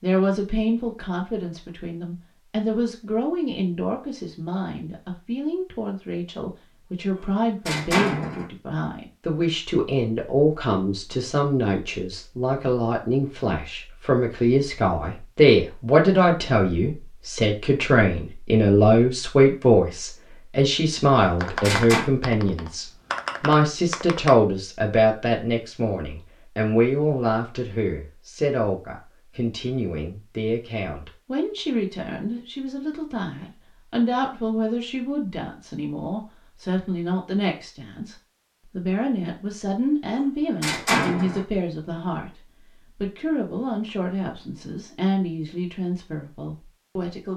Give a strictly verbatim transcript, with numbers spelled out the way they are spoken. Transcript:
There was a painful confidence between them, and there was growing in Dorcas's mind a feeling towards Rachel which her pride forbade her to define. The wish to end all comes to some natures like a lightning flash from a clear sky. "There, what did I tell you?" said Katrine in a low, sweet voice as she smiled at her companions. "My sister told us about that next morning, and we all laughed at her," said Olga, continuing the account. When she returned, she was a little tired, and doubtful whether she would dance any more, certainly not the next dance. The baronet was sudden and vehement in his affairs of the heart, but curable on short absences, and easily transferable. Poetical